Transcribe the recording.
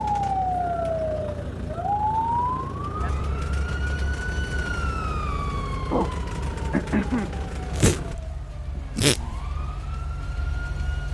(no speech)